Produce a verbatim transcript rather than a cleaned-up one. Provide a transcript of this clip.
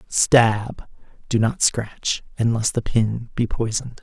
Stab. Do not scratch, unless the pin be poisoned.